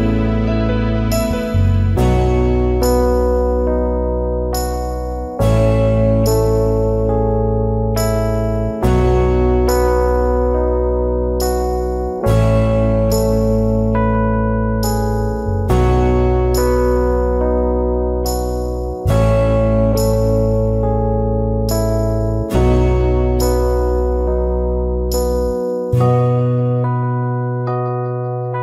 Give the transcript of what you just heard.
(no speech)